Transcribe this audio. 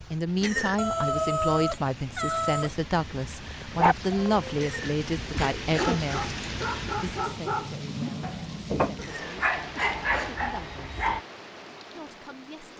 In the meantime, I was employed by Mrs. Senator Douglas, one of the loveliest ladies that I'd ever met. Mrs. Secretary Wells, Mrs. Secretary, she wouldn't come yesterday.